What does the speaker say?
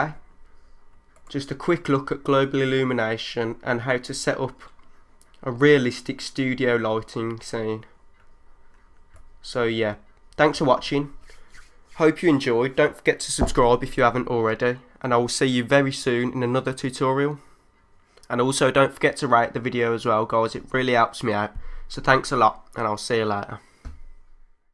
just a quick look at global illumination and how to set up a realistic studio lighting scene. So yeah, thanks for watching. Hope you enjoyed. Don't forget to subscribe if you haven't already, and I will see you very soon in another tutorial. And also don't forget to rate the video as well, guys, it really helps me out. So thanks a lot, and I'll see you later.